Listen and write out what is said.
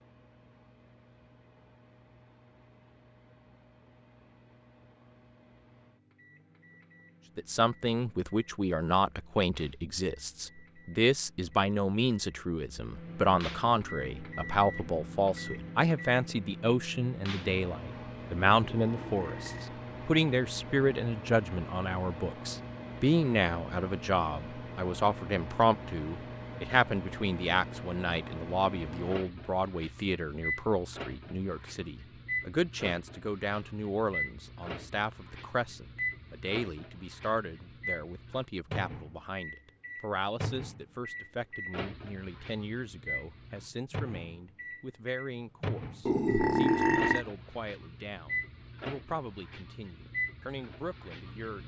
That something with which we are not acquainted exists. This is by no means a truism, but on the contrary, a palpable falsehood. I have fancied the ocean and the daylight, the mountain and the forests, putting their spirit and a judgment on our books. Being now out of a job, I was offered impromptu. It happened between the acts one night in the lobby of the old Broadway Theater near Pearl Street, New York City. A good chance to go down to New Orleans on the staff of the Crescent, a daily to be started there with plenty of capital behind it. Paralysis that first affected me nearly 10 years ago has since remained, with varying course, seems to have settled quietly down, and will probably continue. Turning to Brooklyn, the year